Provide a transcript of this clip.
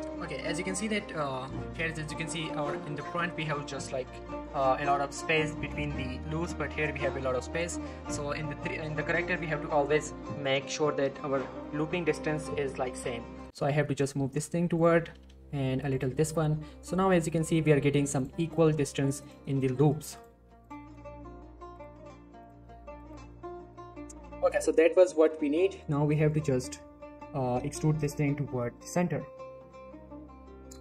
Okay, as you can see that here, as you can see, in the front we have just like a lot of space between the loops, but here we have a lot of space. So in the corrector we have to always make sure that our looping distance is like same. So I have to just move this thing toward and a little this one. So now as you can see, we are getting some equal distance in the loops. Okay, so that was what we need. Now we have to just extrude this thing toward the center.